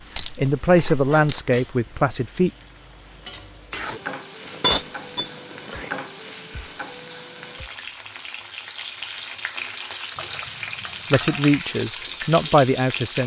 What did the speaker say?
in the place of a landscape with placid features. That it reaches, not by the outer sense